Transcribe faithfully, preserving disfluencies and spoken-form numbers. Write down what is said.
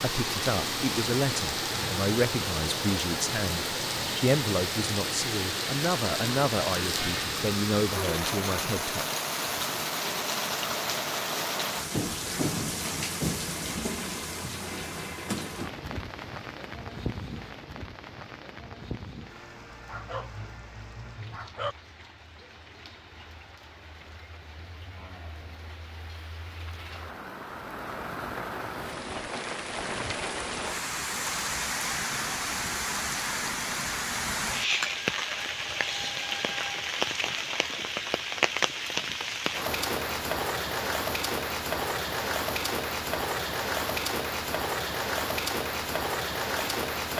I picked it up. It was a letter, and I recognised Brigitte's hand. The envelope was not sealed. Another, another, I repeated, bending over her until my head touched.